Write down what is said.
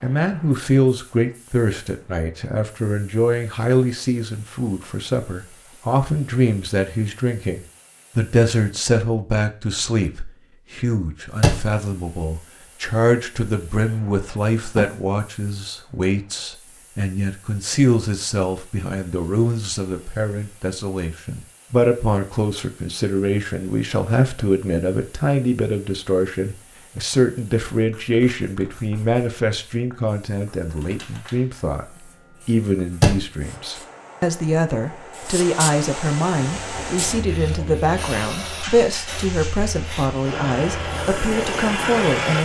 A man who feels great thirst at night after enjoying highly seasoned food for supper often dreams that he's drinking. The desert settled back to sleep, huge, unfathomable, charged to the brim with life that watches, waits, and yet conceals itself behind the ruins of apparent desolation. But upon closer consideration, we shall have to admit of a tiny bit of distortion, a certain differentiation between manifest dream content and latent dream thought, even in these dreams. As the other, to the eyes of her mind, receded into the background, this, to her present bodily eyes, appeared to come forward and